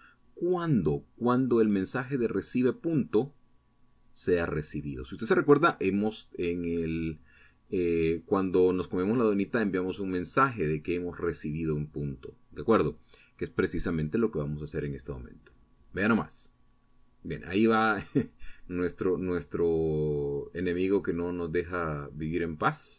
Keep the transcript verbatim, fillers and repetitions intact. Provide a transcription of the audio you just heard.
¿Cuándo? Cuando el mensaje de recibe punto sea recibido. Si usted se recuerda, hemos en el eh, cuando nos comemos la donita enviamos un mensaje de que hemos recibido un punto. ¿De acuerdo? Que es precisamente lo que vamos a hacer en este momento. Vean nomás. Bien, ahí va nuestro, nuestro enemigo que no nos deja vivir en paz.